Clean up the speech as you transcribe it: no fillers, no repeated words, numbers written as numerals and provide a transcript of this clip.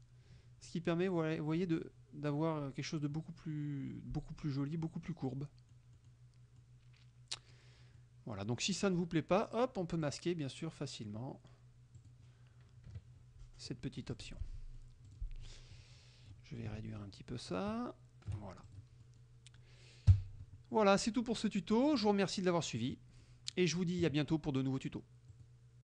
Ce qui permet, voilà, vous voyez, d'avoir quelque chose de beaucoup plus joli, beaucoup plus courbe. Voilà, donc si ça ne vous plaît pas, hop, on peut masquer bien sûr facilement cette petite option. Je vais réduire un petit peu ça. Voilà. Voilà, c'est tout pour ce tuto. Je vous remercie de l'avoir suivi et je vous dis à bientôt pour de nouveaux tutos.